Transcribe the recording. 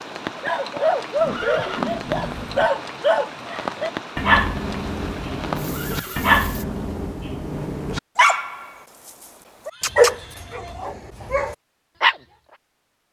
(no speech)